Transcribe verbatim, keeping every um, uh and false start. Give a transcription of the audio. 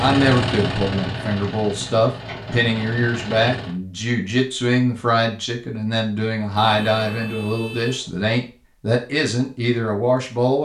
I never could pull that finger bowl stuff, pinning your ears back, jiu-jitsuing fried chicken, and then doing a high dive into a little dish that ain't, that isn't either a wash bowl